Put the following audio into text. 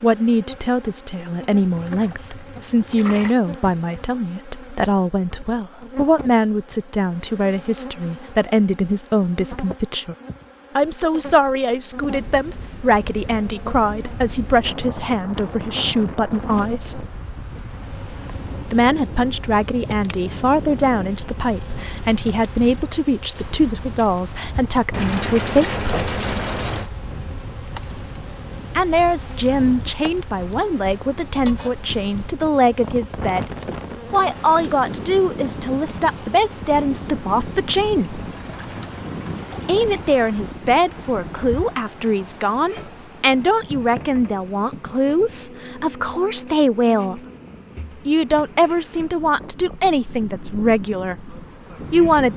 What need to tell this tale at any more length, since you may know, by my telling it, that all went well? For what man would sit down to write a history that ended in his own discomfiture? "I'm so sorry I scooted them," Raggedy Andy cried as he brushed his hand over his shoe-button eyes. The man had punched Raggedy Andy farther down into the pipe, and he had been able to reach the two little dolls and tuck them into a safe place. And there's Jim, chained by one leg with a 10-foot chain to the leg of his bed. Why, all you got to do is to lift up the bedstead and slip off the chain. Ain't it there in his bed for a clue after he's gone? And don't you reckon they'll want clues? Of course they will. You don't ever seem to want to do anything that's regular. You want to